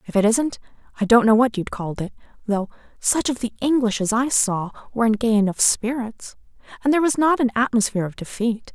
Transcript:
If it isn't, I don't know what you'd called it, though such of the English as I saw were in gay enough spirits, and there was not an atmosphere of defeat.